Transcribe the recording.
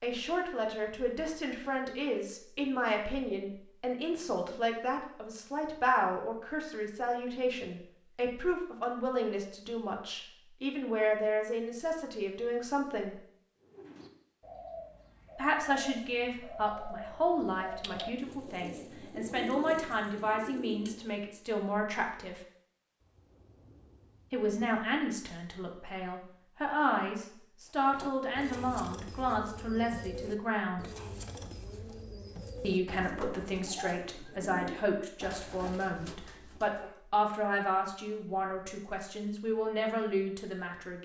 A short letter to a distant friend is, in my opinion, an insult like that of a slight bow or cursory salutation, a proof of unwillingness to do much, even where there is a necessity of doing something. Perhaps I should give up my whole life to my beautiful face, and spend all my time devising means to make it still more attractive. It was now Annie's turn to look pale. Her eyes, startled and alarmed, glanced from Leslie to the ground. You cannot put the thing straight, as I had hoped just for a moment, but after I have asked you 1 or 2 questions, we will never allude to the matter again.